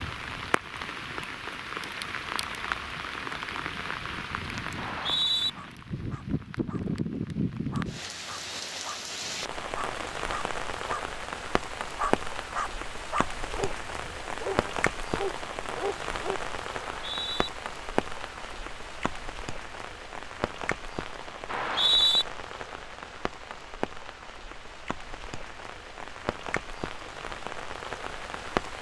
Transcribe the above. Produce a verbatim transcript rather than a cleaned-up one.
(no speech)